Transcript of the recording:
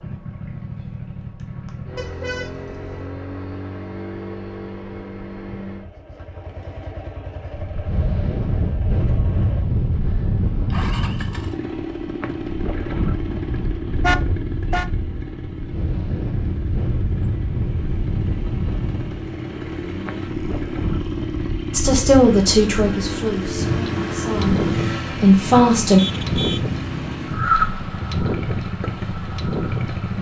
Still the two troopers flew side by side, and fast and